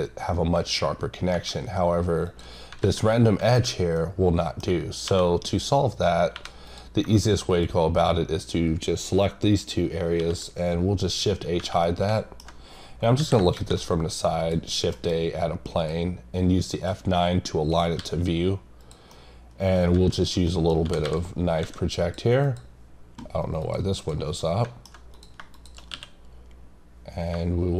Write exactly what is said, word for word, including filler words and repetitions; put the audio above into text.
have a much sharper connection. However, this random edge here will not do. So to solve that, the easiest way to go about it is to just select these two areas, and we'll just Shift H hide that. And I'm just going to look at this from the side, Shift A, add a plane, and use the F nine to align it to view. And we'll just use a little bit of knife project here. I don't know why this window's up. And we will